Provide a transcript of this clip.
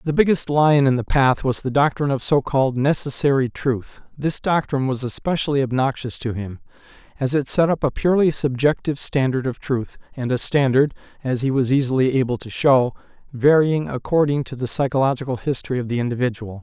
The biggest lion in the path was the doctrine of so-called necessary truth. This doctrine was especially obnoxious to him, as it set up a purely subjective standard of truth, and a standard, as he was easily able to show, varying according to the psychological history of the individual.